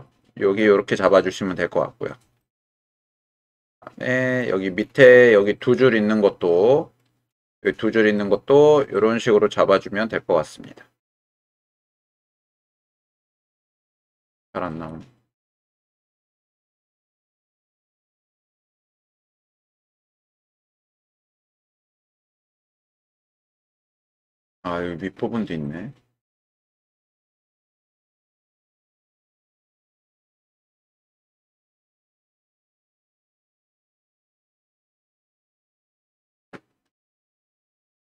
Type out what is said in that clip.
여기 이렇게 잡아주시면 될 것 같고요. 그다음에 여기 밑에 여기 두 줄 있는 것도 이런 식으로 잡아주면 될 것 같습니다. 잘 안 나오네. 아, 여기 윗부분도 있네.